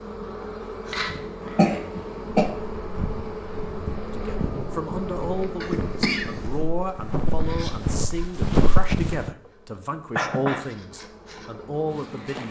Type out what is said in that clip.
From under all the winds, and roar and follow and sing and crash together to vanquish all things, and all of the bidding